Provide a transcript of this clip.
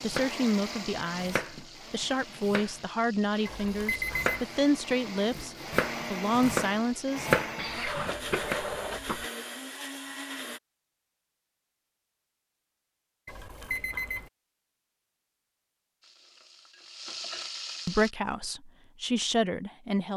The searching look of the eyes, the sharp voice, the hard knotty fingers, the thin straight lips, the long silences. Brick house. She shuddered and held